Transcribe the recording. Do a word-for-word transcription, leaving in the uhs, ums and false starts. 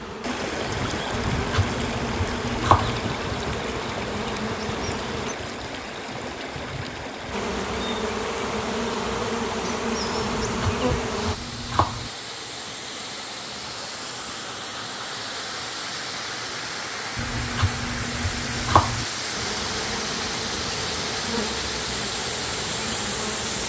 (no speech)